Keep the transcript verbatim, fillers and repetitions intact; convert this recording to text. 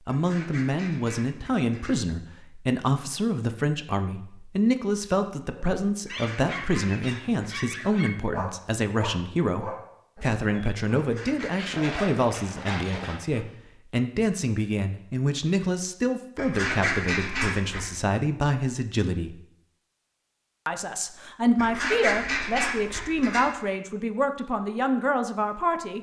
Among the men was an Italian prisoner, an officer of the French army, and Nicholas felt that the presence of that prisoner enhanced his own importance as a Russian hero. Catherine Petronova did actually play valses and the éconcier, and dancing began, in which Nicholas still further captivated provincial society by his agility. Us, and my fear lest the extreme of outrage would be worked upon the young girls of our party